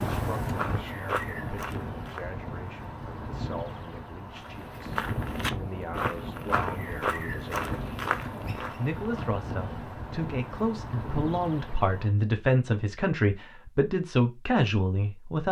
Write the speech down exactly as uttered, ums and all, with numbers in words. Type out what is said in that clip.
Struggling to share the habitual exaggeration of the self in the bleached cheeks, and in the eyes, black hair is over. Nicholas Rostow took a close and prolonged part in the defense of his country, but did so casually, without